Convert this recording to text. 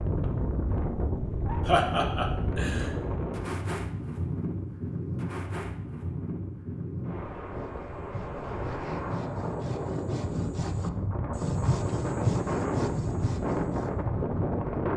(no speech)